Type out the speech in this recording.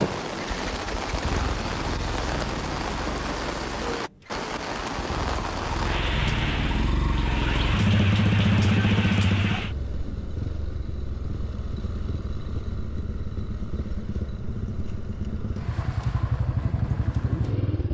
(no speech)